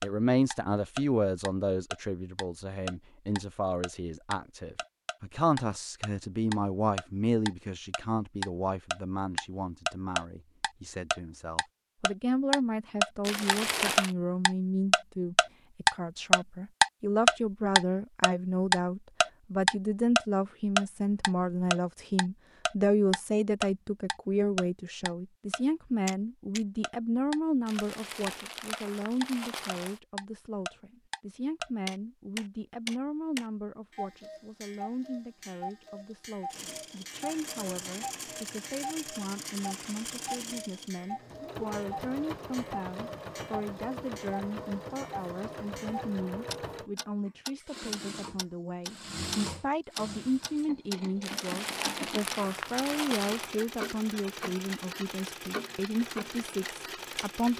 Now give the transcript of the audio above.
It remains to add a few words on those attributable to him insofar as he is active. I can't ask her to be my wife merely because she can't be the wife of the man she wanted to marry, he said to himself. But the gambler might have told you what certain euro may mean to a card sharper. You loved your brother, I've no doubt, but you didn't love him a cent more than I loved him, though you will say that I took a queer way to show it. This young man, with the abnormal number of watches, was alone in the carriage of the slow train. This young man, with the abnormal number of watches, was alone in the carriage of the slow train. The train, however, is a favorite one among Manchester businessmen who are returning from town, for it does the journey in 4 hours and 20 minutes, with only 3 stoppages upon the way. In spite of the inclement evening it was, therefore fairly well suited upon the occasion of which I speak, 1856, upon